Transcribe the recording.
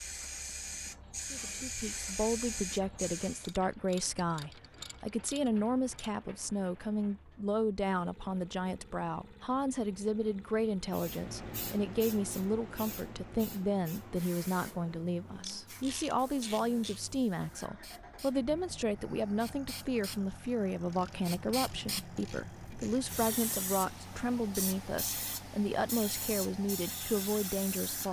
See the two peaks boldly projected against the dark gray sky. I could see an enormous cap of snow coming low down upon the giant's brow. Hans had exhibited great intelligence, and it gave me some little comfort to think then that he was not going to leave us. You see all these volumes of steam, Axel? Well, they demonstrate that we have nothing to fear from the fury of a volcanic eruption. Deeper. The loose fragments of rocks trembled beneath us, and the utmost care was needed to avoid dangerous falls.